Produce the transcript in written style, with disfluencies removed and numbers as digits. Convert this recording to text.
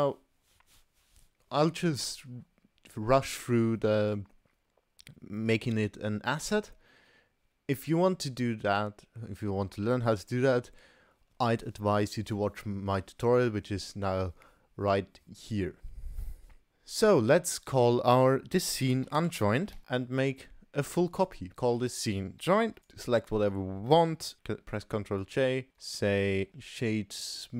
Now, I'll just rush through the making it an asset. If you want to do that, if you want to learn how to do that, I'd advise you to watch my tutorial, which is now right here. So let's call this scene unjoined and make a full copy. Call this scene joined, select whatever we want, press Ctrl J, say shade smooth.